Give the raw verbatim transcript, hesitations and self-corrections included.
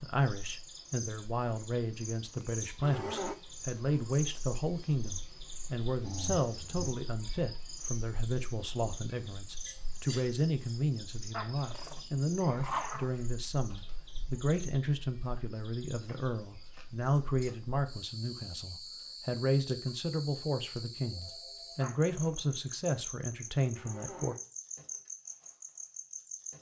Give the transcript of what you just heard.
The Irish, in their wild rage against the British planters, had laid waste the whole kingdom, and were themselves totally unfit, from their habitual sloth and ignorance, to raise any convenience of human life. In the north, during this summer, the great interest and popularity of the earl, now created Marquis of Newcastle, had raised a considerable force for the king, and great hopes of success were entertained from that quarter.